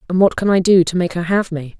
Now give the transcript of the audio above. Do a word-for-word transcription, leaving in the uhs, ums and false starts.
And what can I do to make her have me?